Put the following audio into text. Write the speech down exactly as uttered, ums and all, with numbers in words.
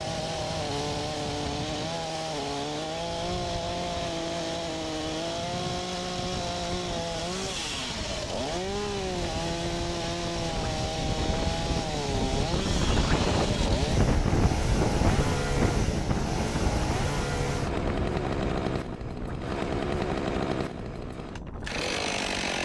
(no speech)